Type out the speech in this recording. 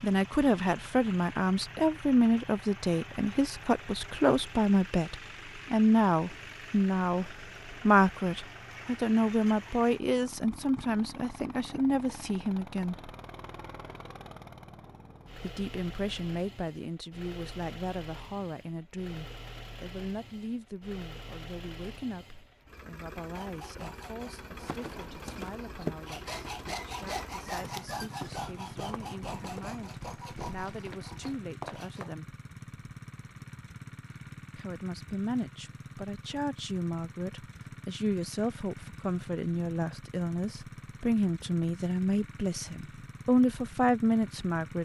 then I could have had Fred in my arms every minute of the day, and his cot was close by my bed. And now, Margaret, I don't know where my boy is, and sometimes I think I shall never see him again." The deep impression made by the interview was like that of a horror in a dream. They will not leave the room, although we waken up and rub our eyes and force a stiff-footed smile upon our lips. Sharp, decisive speeches came thronging into her mind, now that it was too late to utter them. How it must be managed, but I charge you, Margaret, as you yourself hope for comfort in your last illness, bring him to me that I may bless him. Only for 5 minutes, Margaret,